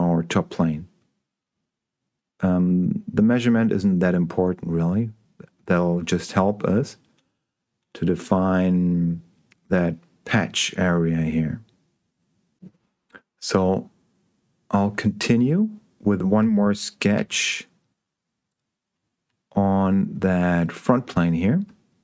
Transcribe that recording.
our top plane. The measurement isn't that important, really. They'll just help us to define that patch area here. So I'll continue with one more sketch on that front plane here.